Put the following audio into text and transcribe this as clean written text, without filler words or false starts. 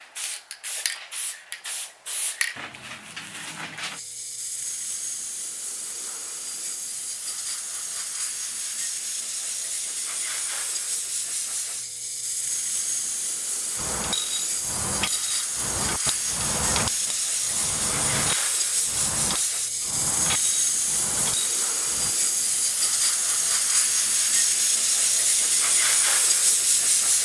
(no speech)